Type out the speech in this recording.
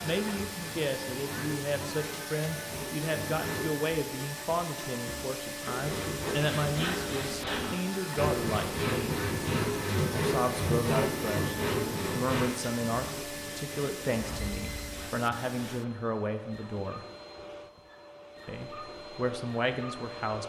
Maybe you can guess that if you had such a friend, you'd have gotten to a way of being fond of him in the course of time, and that my niece was tender daughter-like to me. Her sobs broke out afresh, and she murmured some inarticulate thanks to me for not having driven her away from the door. Okay. Where some wagons were housed